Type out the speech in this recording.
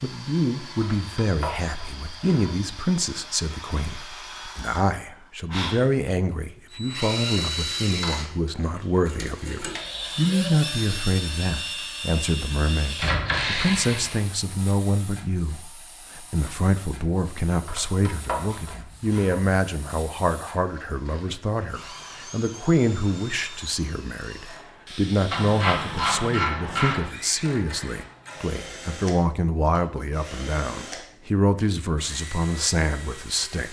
"But you would be very happy with any of these princes," said the queen, "and I shall be very angry if you fall in love with anyone who is not worthy of you." "You need not be afraid of that," answered the mermaid. "The princess thinks of no one but you, and the frightful dwarf cannot persuade her to look at him." You may imagine how hard-hearted her lovers thought her, and the queen, who wished to see her married, did not know how to persuade her to think of it seriously. After walking wildly up and down, he wrote these verses upon the sand with his stick.